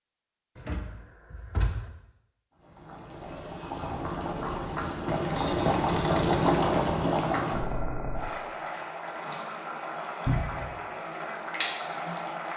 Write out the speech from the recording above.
(no speech)